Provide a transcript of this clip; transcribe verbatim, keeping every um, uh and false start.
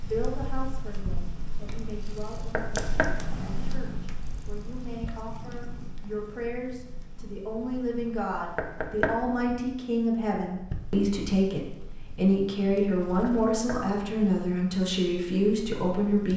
Build a house for him, that he may dwell in your midst, a church where you may offer your prayers to the only living God, the Almighty King of heaven. Pleased to take it, and he carried her one morsel after another until she refused to open her beak